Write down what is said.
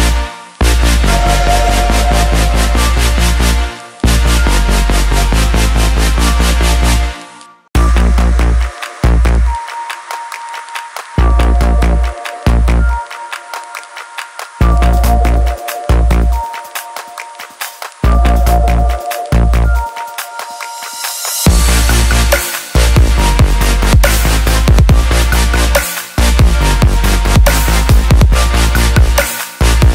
(no speech)